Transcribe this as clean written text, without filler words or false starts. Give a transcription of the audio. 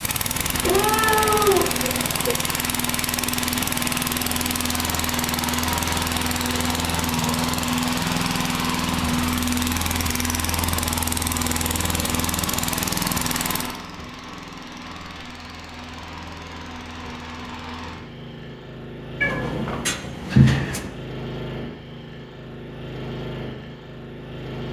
(no speech)